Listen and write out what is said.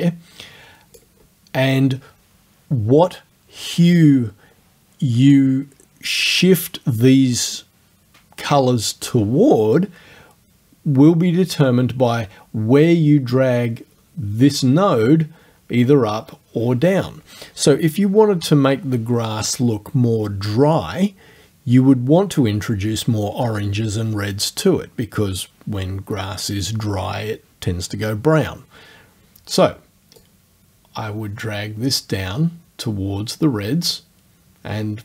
and what hue you shift these colors toward will be determined by where you drag this node either up or down. So if you wanted to make the grass look more dry, you would want to introduce more oranges and reds to it, because when grass is dry, it tends to go brown. So I would drag this down towards the reds and